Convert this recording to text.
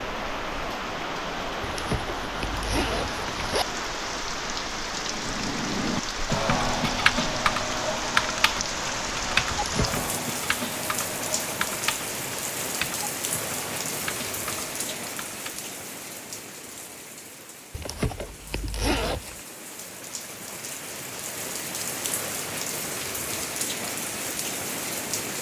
(no speech)